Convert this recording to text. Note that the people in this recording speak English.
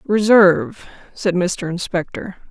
"Reserve," said Mr. Inspector.